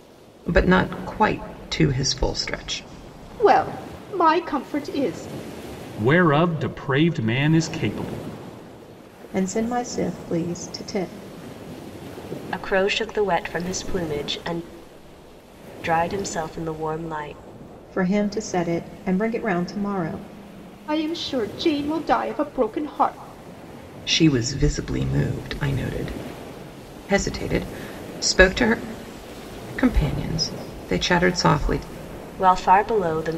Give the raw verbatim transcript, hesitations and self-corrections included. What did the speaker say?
but not quite to his full stretch. Well, my comfort is, whereof depraved man is capable. And send my scythe, please, to ten. A crow shook the wet from his plumage and dried himself in the warm light. For him to set it and bring it round tomorrow. I am sure Jane will die of a broken heart. She was visibly moved, I noted. Hesitated, spoke to her companions. They chattered softly, while far below the